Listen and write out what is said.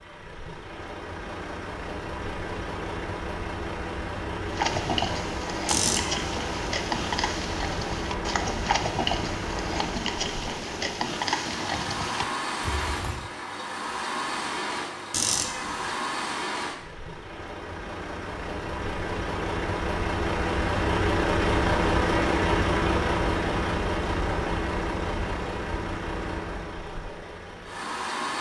(no speech)